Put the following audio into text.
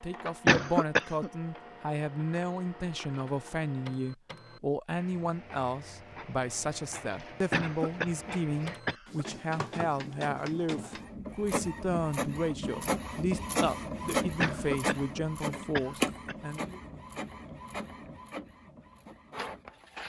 Take off your bonnet, Cotton. I have no intention of offending you or anyone else by such a step. Definable misgiving which had held her aloof. Chrissy turned to Rachel, lifted up the hidden face with gentle force, and